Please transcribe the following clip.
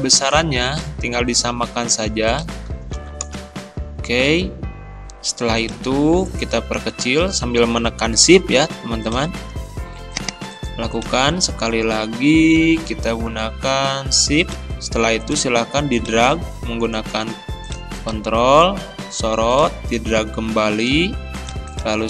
besarannya tinggal disamakan saja. Oke, setelah itu kita perkecil sambil menekan shift ya teman-teman. Lakukan sekali lagi, kita gunakan shift. Setelah itu silahkan di drag menggunakan kontrol, sorot, di drag kembali, lalu